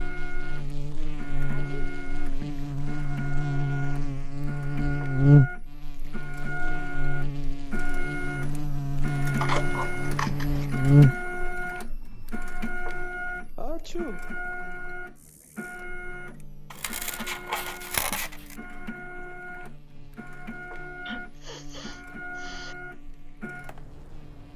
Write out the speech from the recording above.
Achoo.